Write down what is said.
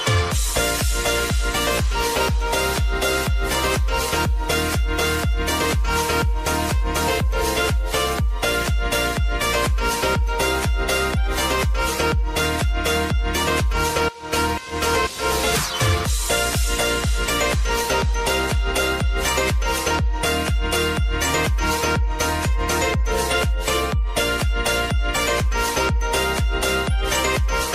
(no speech)